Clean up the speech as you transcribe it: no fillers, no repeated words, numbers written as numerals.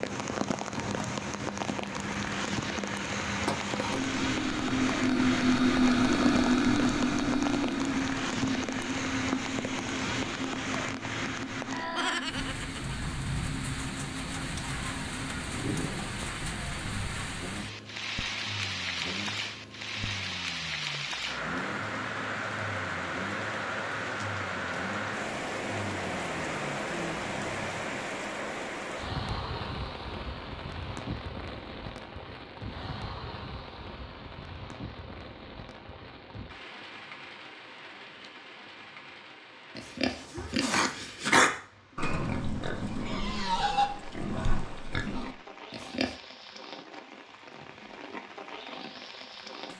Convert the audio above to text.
(no speech)